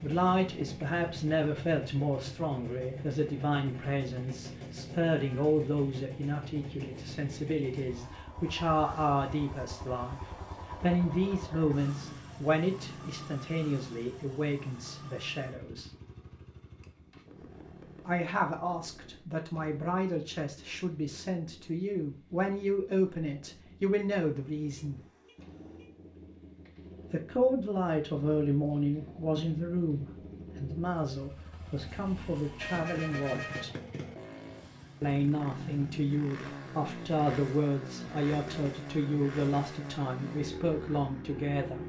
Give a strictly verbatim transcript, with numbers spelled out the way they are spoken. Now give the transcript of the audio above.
The light is perhaps never felt more strongly as a divine presence, stirring all those inarticulate sensibilities which are our deepest life, than in these moments when it instantaneously awakens the shadows. I have asked that my bridal chest should be sent to you. When you open it, you will know the reason. The cold light of early morning was in the room, and Maso was come for the travelling voyage. Say nothing to you after the words I uttered to you the last time we spoke long together.